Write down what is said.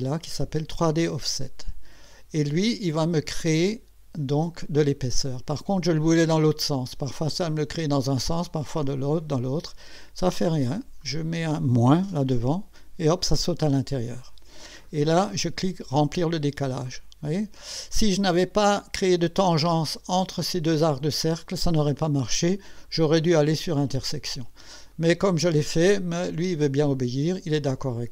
là qui s'appelle 3D Offset. Et lui, il va me créer donc de l'épaisseur. Par contre, je le voulais dans l'autre sens. Parfois, ça me le crée dans un sens, parfois de l'autre, dans l'autre. Ça fait rien. Je mets un moins là devant et hop, ça saute à l'intérieur. Et là, je clique remplir le décalage. Vous voyez ? Si je n'avais pas créé de tangence entre ces deux arcs de cercle, ça n'aurait pas marché. J'aurais dû aller sur intersection. Mais comme je l'ai fait, lui, il veut bien obéir. Il est d'accord avec